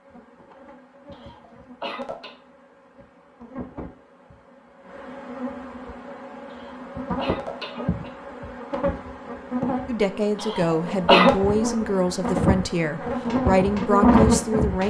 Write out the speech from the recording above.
Decades ago had been boys and girls of the frontier, riding broncos through the rain.